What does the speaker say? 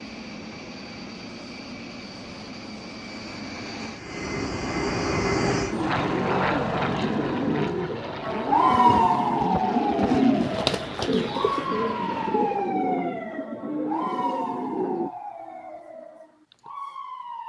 (no speech)